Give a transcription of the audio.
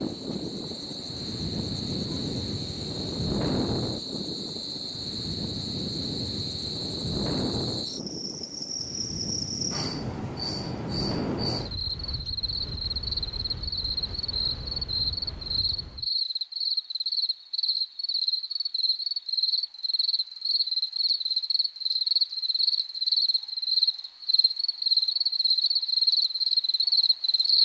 (no speech)